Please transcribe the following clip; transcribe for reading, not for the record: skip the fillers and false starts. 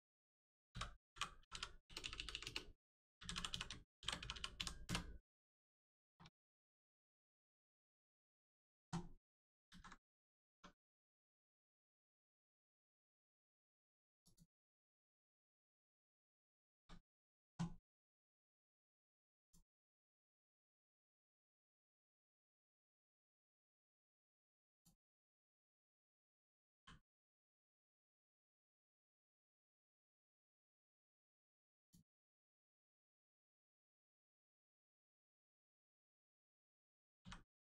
(no speech)